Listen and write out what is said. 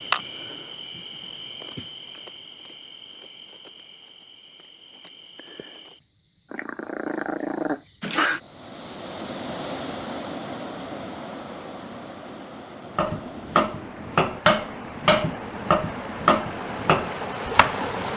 (no speech)